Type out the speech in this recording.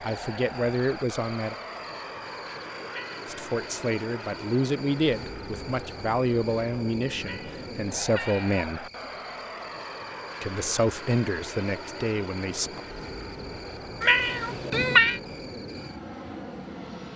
I forget whether it was on that Fort Slater, but lose it we did, with much valuable ammunition and several men. To the South Enders the next day when they